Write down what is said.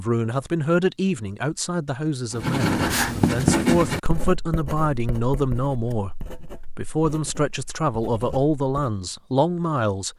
ruin hath been heard at evening outside the houses of men, and thenceforth comfort and abiding know them no more. Before them stretcheth travel over all the lands, long miles,